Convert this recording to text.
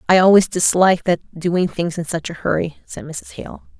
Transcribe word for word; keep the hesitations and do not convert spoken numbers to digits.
I always dislike that doing things in such a hurry, said Missus Hale.